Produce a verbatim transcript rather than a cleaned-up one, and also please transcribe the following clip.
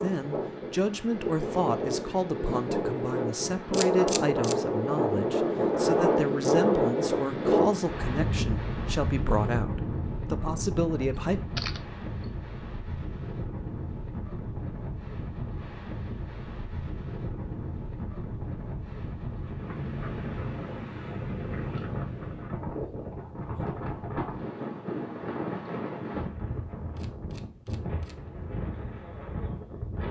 Then, judgment or thought is called upon to combine the separated items of knowledge so that their resemblance or causal connection shall be brought out. The possibility of hype